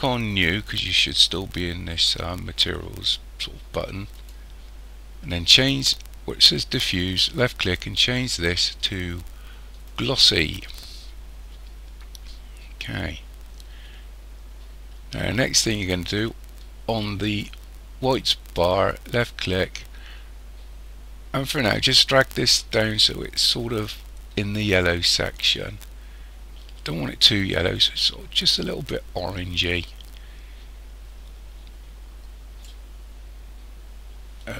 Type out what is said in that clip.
on new, because you should still be in this materials sort of button, and then change where it says diffuse, left click and change this to glossy. Okay, now next thing you're going to do, on the white bar, left click, and for now just drag this down so it's sort of in the yellow section. Don't want it too yellow, so it's sort of just a little bit orangey.